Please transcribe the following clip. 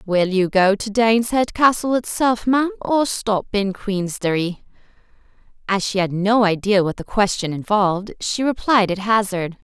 Will you go to Daneshead Castle itself, ma'am, or stop in Queensderry?" As she had no idea what the question involved, she replied at hazard,